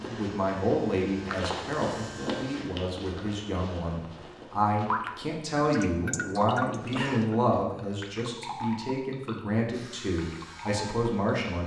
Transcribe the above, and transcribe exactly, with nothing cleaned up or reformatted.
with my old lady as Carolyn that he was with his young one. I can't tell you why being in love has just to be taken for granted too. I suppose Marshall